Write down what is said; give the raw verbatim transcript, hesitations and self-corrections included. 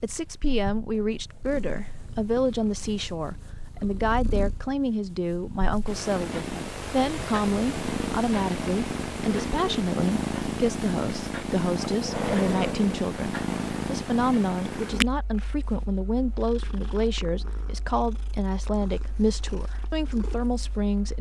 At six p m we reached Burdur, a village on the seashore, and the guide there claiming his due, my uncle settled with him. Then, calmly, automatically, and dispassionately, kissed the host, the hostess, and their nineteen children. This phenomenon, which is not unfrequent when the wind blows from the glaciers, is called, in Icelandic, mistur. Coming from thermal springs